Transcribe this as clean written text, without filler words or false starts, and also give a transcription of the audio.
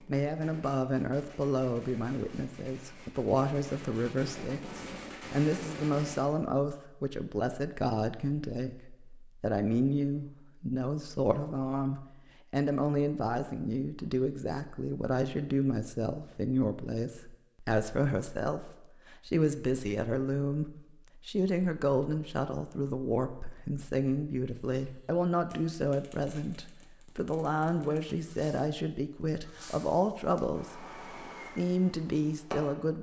May heaven above and earth below be my witnesses, with the waters of the river Styx, and this is the most solemn oath which a blessed God can take, that I mean you no sort of harm, and am only advising you to do exactly what I should do myself in your place." As for herself, she was busy at her loom, shooting her golden shuttle through the warp and singing beautifully. I will not do so at present, for the land where she said I should be quit of all troubles seemed to be still a good